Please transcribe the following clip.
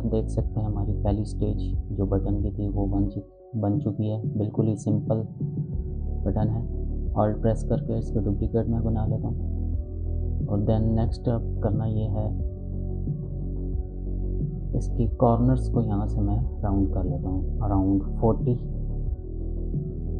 देख सकते हैं हमारी पहली स्टेज जो बटन की थी वो बन चुकी है। बिल्कुल ही सिंपल बटन है। ऑल्ट प्रेस करके इसको डुप्लीकेट में बना लेता हूँ। और देन नेक्स्ट अब करना ये है, इसकी कॉर्नर्स को यहाँ से मैं राउंड कर लेता हूँ, अराउंड 40